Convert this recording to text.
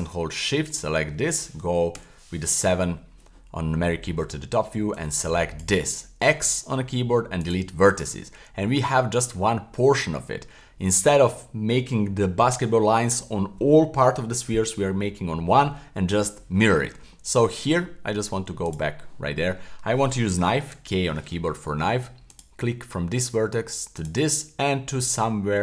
hold Shift, select this, go with the 7 on numeric keyboard to the top view and select this, X on the keyboard and delete vertices. And we have just one portion of it. Instead of making the basketball lines on all part of the spheres, we are making on one and just mirror it. So here, I just want to go back right there. I want to use knife, K on the keyboard for knife. Click from this vertex to this and to somewhere